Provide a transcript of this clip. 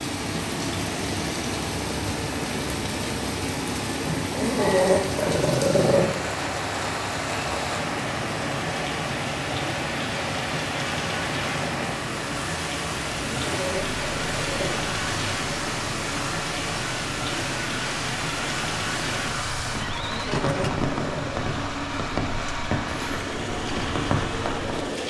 (no speech)